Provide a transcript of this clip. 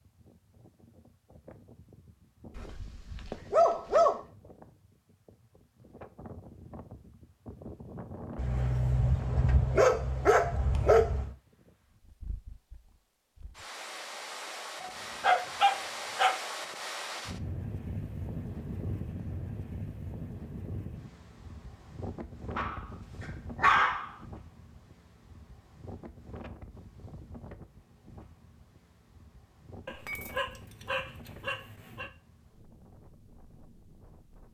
(no speech)